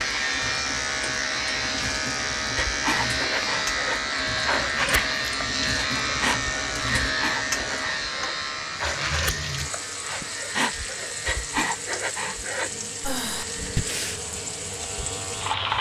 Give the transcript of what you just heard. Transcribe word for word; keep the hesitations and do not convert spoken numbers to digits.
(no speech)